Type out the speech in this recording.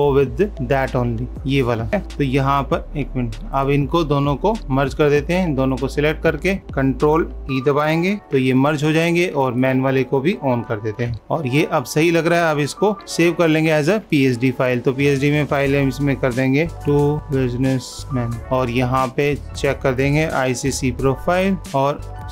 With that only, ये वाला है। तो यहाँ पर एक मिनट, अब इनको दोनों को मर्ज कर देते हैं। दोनों को सिलेक्ट करके कंट्रोल ई दबाएंगे तो ये मर्ज हो जाएंगे और मैन वाले को भी ऑन कर देते हैं और ये अब सही लग रहा है। अब इसको सेव कर लेंगे एज अ PSD फाइल। तो PSD में फाइल है, इसमें कर देंगे टू बिजनेसमैन और यहाँ पे चेक कर देंगे ICC प्रोफाइल और